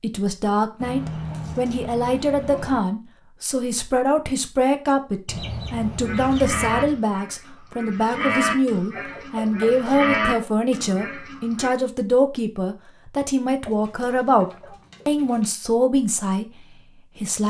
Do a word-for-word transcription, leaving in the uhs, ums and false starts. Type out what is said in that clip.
It was dark night when he alighted at the khan, so he spread out his prayer carpet and took down the saddlebags from the back of his mule and gave her with her furniture in charge of the doorkeeper that he might walk her about. In one sobbing sigh, he slapped